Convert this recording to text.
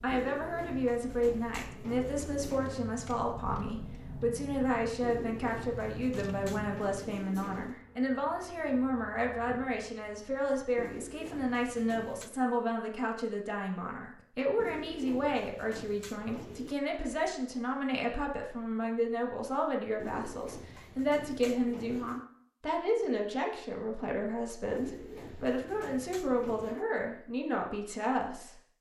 I have ever heard of you as a brave knight, and if this misfortune must fall upon me, would sooner that I should have been captured by you than by one of less fame and honor. An involuntary murmur of admiration at his fearless bearing escaped from the knights and nobles assembled around the couch of the dying monarch. It were an easy way, Archie rejoined, to get in possession to nominate a puppet from among the nobles already your vassals, and then to get him to do harm. That is an objection, replied her husband, but if not insuperable to her, need not be to us.